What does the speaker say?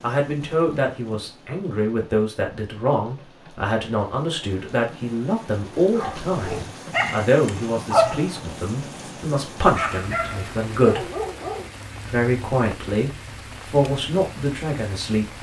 I had been told that he was angry with those that did wrong. I had not understood that he loved them all the time. Although he was displeased with them, he must punish them to make them good. Very quietly, for was not the dragon asleep